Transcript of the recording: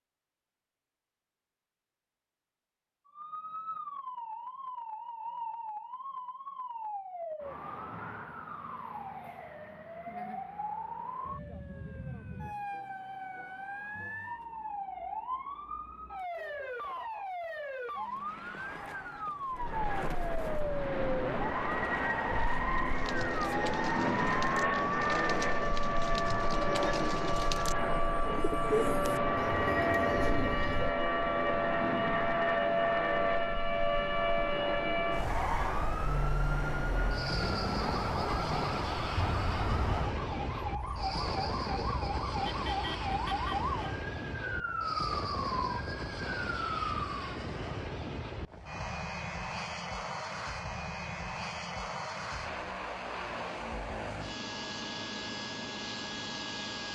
(no speech)